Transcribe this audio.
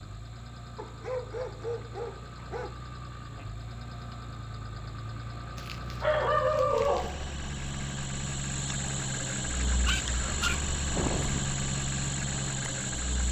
(no speech)